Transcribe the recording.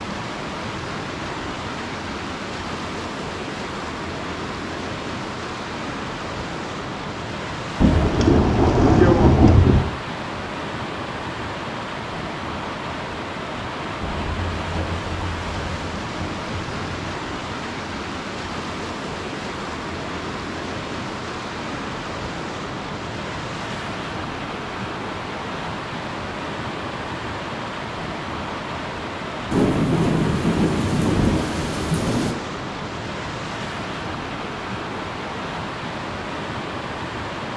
(no speech)